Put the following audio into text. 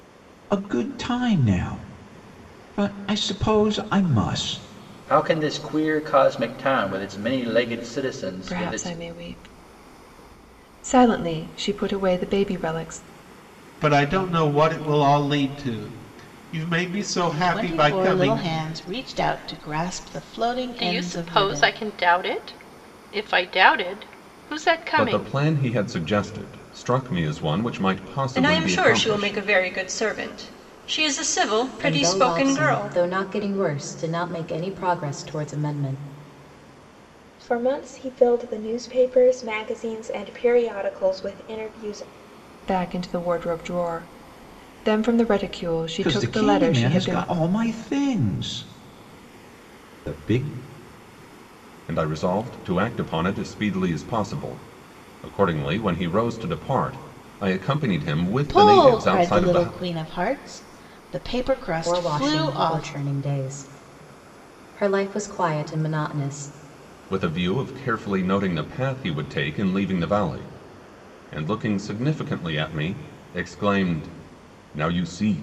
a good time now, but I suppose I must. How can this queer cosmic town with its many-legged citizens... Perhaps I may weep. Silently, she put away the baby relics. But I don't know what it will all lead to. You've made me so happy by coming. 24 little hands reached out to grasp the floating ends of ribbon. Do you suppose I can doubt it? If I doubted, who's that coming? But the plan he had suggested struck me as one which might possibly be accomplished. And I am sure she will make a very good servant. She is a civil, pretty-spoken girl. Though not getting worse, did not make any progress towards amendment. For months he filled the newspapers, magazines, and periodicals with interviews. Back into the wardrobe drawer. Then from the reticule she took the letter she had got all my things. The big... And I resolved to act upon it as speedily as possible. Accordingly, when he rose to depart, I accompanied him with the natives outside of the... cried the little Queen of Hearts. The paper crust flew off. Churning days. Her life was quiet and monotonous. With a view of carefully noting the path he would take in leaving the valley, and looking significantly at me, exclaimed, "Now you see,